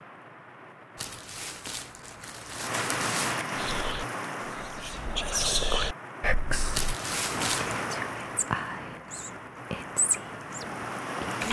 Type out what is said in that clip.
Into its eyes, it sees